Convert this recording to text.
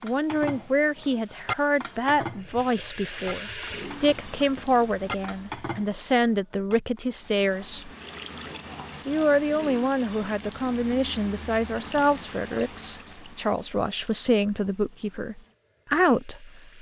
wondering where he had heard that voice before. Dick came forward again, and ascended the rickety stairs. "You are the only one who had the combination besides ourselves, Fredericks," Charles Rush was saying to the bookkeeper. "Out!